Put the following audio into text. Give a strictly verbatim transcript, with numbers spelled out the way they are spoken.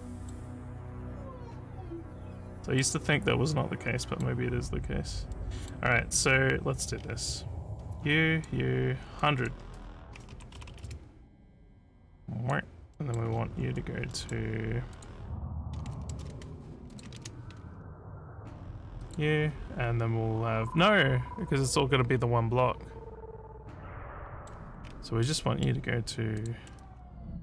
So I used to think that was not the case, but maybe it is the case. Alright, so let's do this. You, you, one hundred. And then we want you to go to you, and then we'll have, no, because it's all going to be the one block. So we just want you to go to